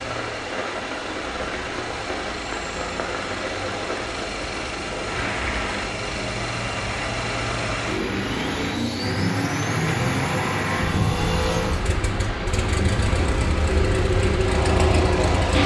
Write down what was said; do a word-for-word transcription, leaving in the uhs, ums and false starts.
(no speech)